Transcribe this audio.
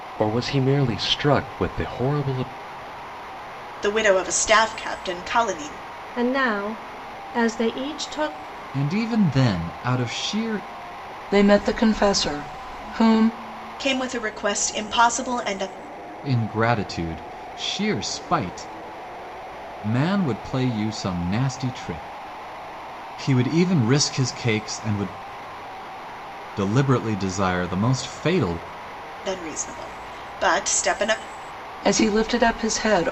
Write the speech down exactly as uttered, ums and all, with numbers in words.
Or was he merely struck with the horrible... The widow of a staff captain, Kalanine. And now, as they each took... And even then, out of sheer... They met the confessor, whom... Came with a request impossible and... A... Ingratitude, sheer spite. Man would play you some nasty trick. He would even risk his cakes and would deliberately desire the most fatal... Unreasonable. But Stepanov... As he lifted up his head